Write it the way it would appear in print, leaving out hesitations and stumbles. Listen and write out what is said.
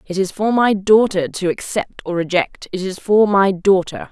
It is for my daughter to accept or reject. It is for my daughter.